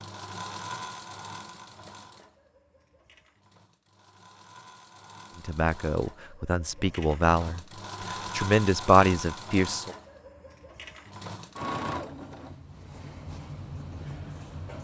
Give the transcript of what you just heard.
Tobacco with unspeakable valor. Tremendous bodies of fierce